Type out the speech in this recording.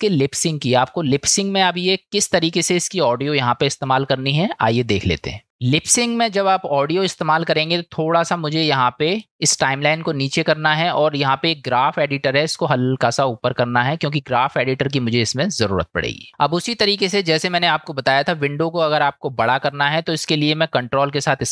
कि lip sync की, आपको लिप सिंक में अब ये किस तरीके से इसकी ऑडियो यहाँ पे इस्तेमाल करनी है, आइए देख लेते हैं। लिप सिंक में जब आप ऑडियो इस्तेमाल करेंगे तो थोड़ा सा मुझे यहाँ पे इस टाइमलाइन को नीचे करना है और यहाँ पे एक ग्राफ एडिटर है, इसको हल्का सा ऊपर करना है क्योंकि ग्राफ एडिटर की मुझे इसमें जरूरत पड़ेगी। अब उसी तरीके से जैसे मैंने आपको बताया था, विंडो को अगर आपको बड़ा करना है तो इसके लिए मैं कंट्रोल के साथ